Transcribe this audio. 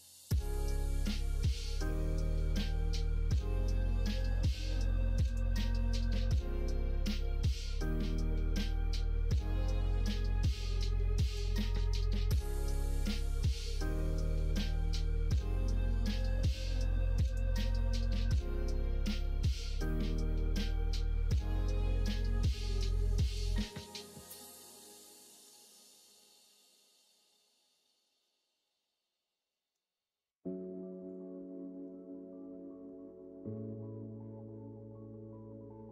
(no speech)